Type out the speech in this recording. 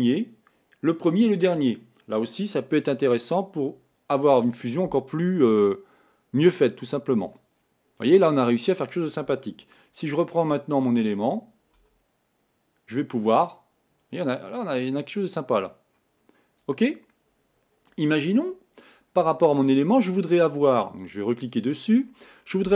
le premier et le dernier. Là aussi, ça peut être intéressant pour avoir une fusion encore plus mieux faite, tout simplement. Vous voyez, là, on a réussi à faire quelque chose de sympathique. Si je reprends maintenant mon élément, je vais pouvoir... Là, on a quelque chose de sympa, là. OK? Imaginons, par rapport à mon élément, je voudrais avoir... Donc, je vais recliquer dessus. Je voudrais